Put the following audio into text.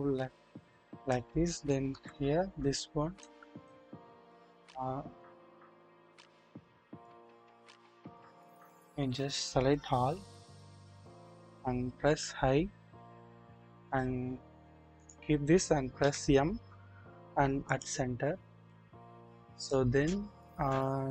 like this. Then here this one and just select all and press high and keep this and press M and at center. So then